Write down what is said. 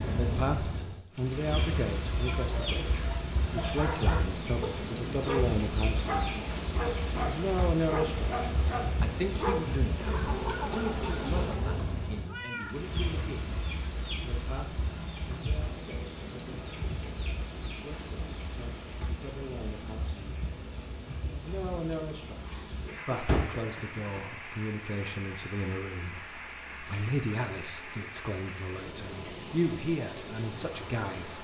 They passed under the outer gate and across the bridge, which led to land covered with a double line of houses. It's now a narrow stretch. I think we were doing that. Would it really be? They passed under the outer gate and across the bridge, which led to land covered with a double line of houses. It's now a narrow stretch. Baffin closed the door of communication into the inner room. "My Lady Alice," he exclaimed in a low tone. "You here, and in such a guise."